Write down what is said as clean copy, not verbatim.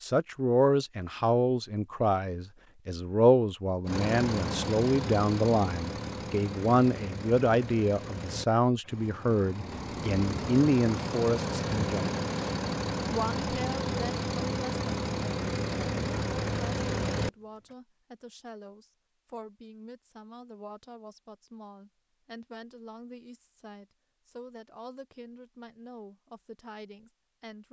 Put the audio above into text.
such roars and howls and cries as arose while the man went slowly down the line gave one a good idea of the sounds to be heard in Indian forests and jungles. One trail led from western water at the shallows, for being midsummer the water was but small, and went along the east side, so that all the kindred might know of the tidings, and